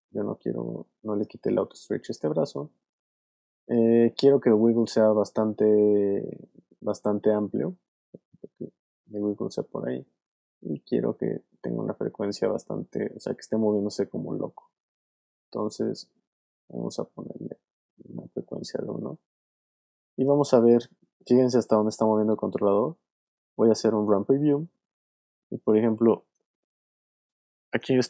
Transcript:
Yo no le quité el auto stretch a este brazo. Quiero que el wiggle sea bastante amplio. Que el wiggle sea por ahí. Y quiero que tenga una frecuencia bastante, o sea, que esté moviéndose como loco. Entonces, vamos a ponerle una frecuencia de 1. Y vamos a ver, fíjense hasta dónde está moviendo el controlador. Voy a hacer un run preview. Y por ejemplo, aquí